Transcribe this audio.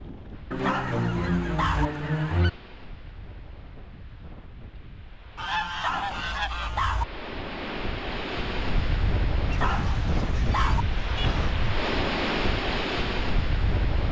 (no speech)